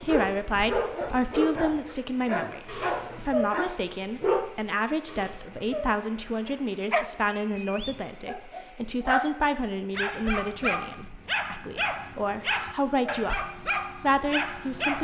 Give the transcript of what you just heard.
"Here," I replied, "are a few of them that stick in my memory. If I'm not mistaken, an average depth of 8,200 meters was found in the North Atlantic, and 2,500 meters in the Mediterranean." Exactly. Or, "How right you are!" Rather, he was simply